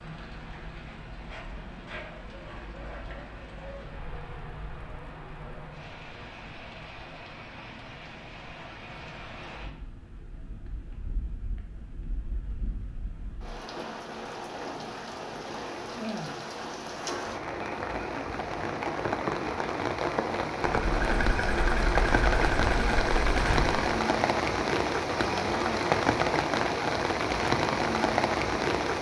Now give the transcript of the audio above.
(no speech)